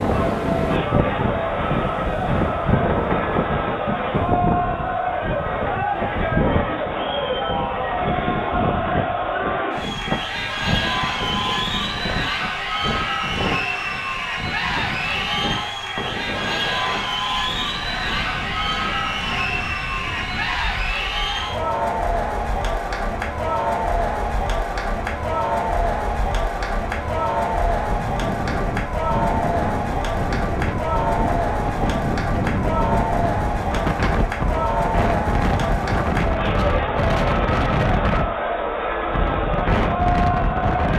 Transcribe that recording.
(no speech)